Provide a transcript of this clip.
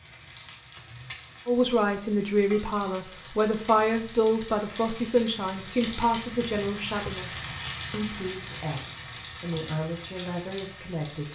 All was right in the dreary parlour, where the fire, dulled by the frosty sunshine, seemed part of the general shabbiness. Infused F in the Armistice letter is connected